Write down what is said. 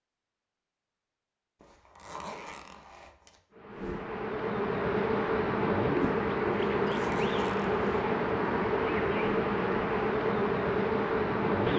(no speech)